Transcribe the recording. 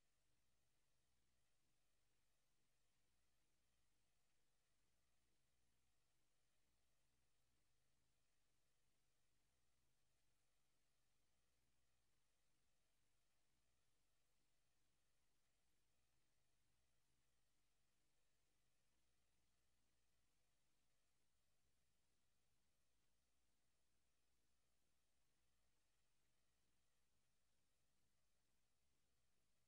(no speech)